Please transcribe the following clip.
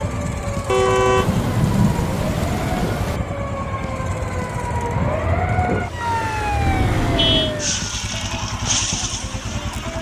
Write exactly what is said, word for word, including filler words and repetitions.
(no speech)